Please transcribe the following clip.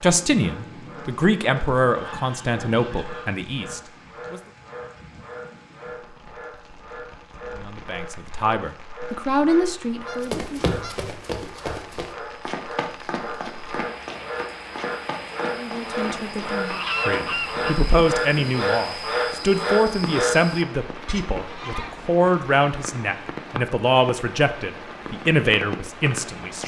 Justinian, the Greek emperor of Constantinople and the East, was on the banks of the Tiber. The crowd in the street heard the who proposed any new law, stood forth in the assembly of the people with a cord round his neck, and if the law was rejected, the innovator was instantly struck.